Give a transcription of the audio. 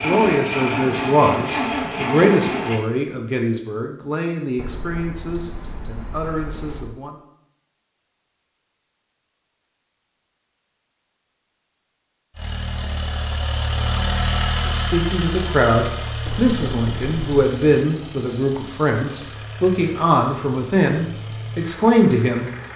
Gloria says this was the greatest glory of Gettysburg lay in the experiences and utterances of one. Speaking to the crowd, Mrs. Lincoln, who had been with a group of friends, looking on from within, exclaimed to him,